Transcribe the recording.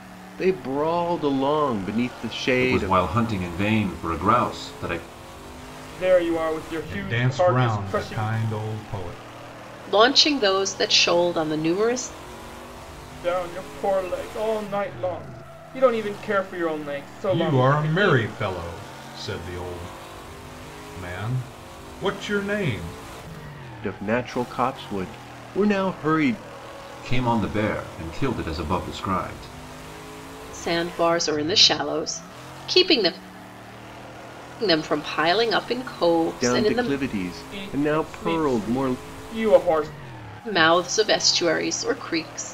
They brawled along beneath the shade. It was while hunting in vain for a grouse that I... There you are with your huge dance around the kind old poet. Launching those that shoaled on the numerous... Down your poor leg all night long. You don't even care for your own legs. So long. You are a merry fellow, said the old man. What's your name? Of natural copsewood were now hurried. Came on the bear and killed it as above described. Sandbars are in the shallows, keeping them from piling up in coves down and in declivities, and now purled more. You a horse. Mouths of estuaries or creeks.